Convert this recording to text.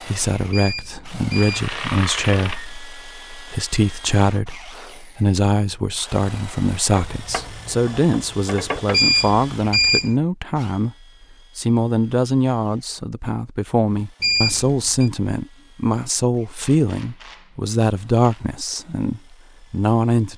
He sat erect and rigid in his chair. His teeth chattered, and his eyes were starting from their sockets. So dense was this pleasant fog that I could at no time see more than a dozen yards of the path before me. My sole sentiment, my sole feeling, was that of darkness and non-entity.